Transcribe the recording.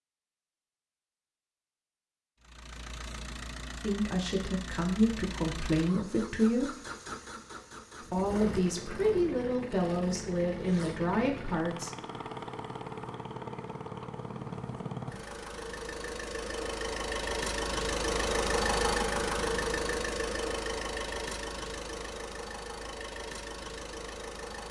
Think I should have come here to complain of it to you? All of these pretty little fellows live in the dry parts.